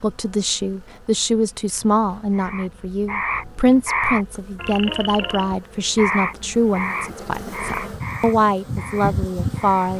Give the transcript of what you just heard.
Look to the shoe is too small and not made for you. Prince, prince, if again for thy bride, for she is not the true one that sits by thy side. The white is lovely and far,